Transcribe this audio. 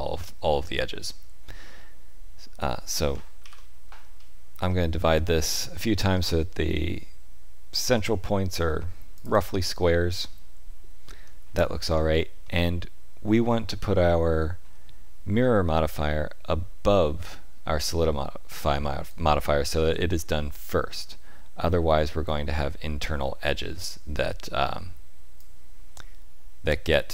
all of the edges. So I'm going to divide this a few times so that the central points are roughly squares. That looks alright, and we want to put our mirror modifier above our solidify modifier so that it is done first. Otherwise we're going to have internal edges that that get